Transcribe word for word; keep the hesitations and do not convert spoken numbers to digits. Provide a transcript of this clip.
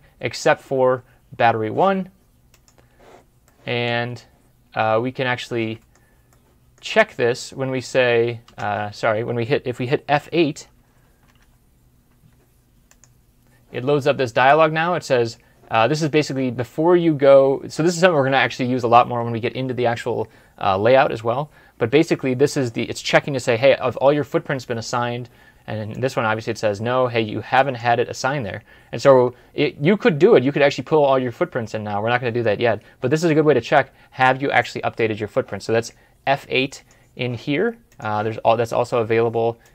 except for battery one. And uh, we can actually check this when we say, uh, sorry, when we hit, if we hit F eight, it loads up this dialog now. It says, uh, this is basically before you go, so this is something we're going to actually use a lot more when we get into the actual uh, layout as well. But basically this is the, it's checking to say, hey, have all your footprints been assigned? And in this one, obviously it says, no, hey, you haven't had it assigned there. And so it, you could do it. You could actually pull all your footprints in now. We're not going to do that yet. But this is a good way to check, have you actually updated your footprint? So that's F eight in here. Uh, there's all, that's also available